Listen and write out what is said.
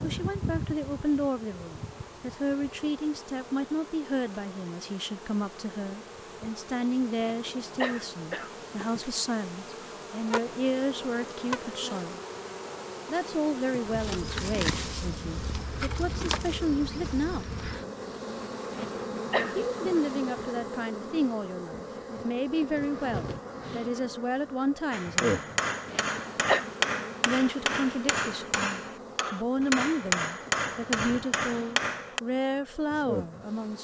So she went back to the open door of the room, that her retreating step might not be heard by him as he should come up to her, and standing there she still listened. The house was silent, and her ears were acute with sorrow. "That's all very well in its way," said he, "but what's the special use of it now? You've been living up to that kind of thing all your life. It may be very well. That is as well at one time as another. Men should contradict this born among them, like a beautiful, rare flower amongst